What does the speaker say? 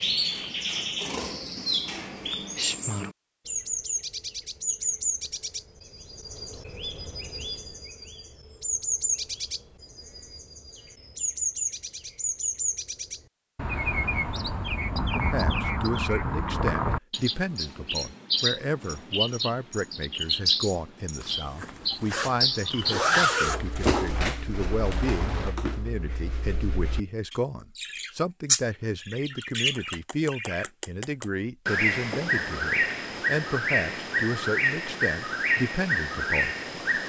Smart. Perhaps to a certain extent, dependent upon wherever one of our brickmakers has gone in the South, we find that he has something to contribute to the well-being of the community into which he has gone. Something that has made the community feel that, in a degree, it is indebted to him, and perhaps to a certain extent, dependent upon him.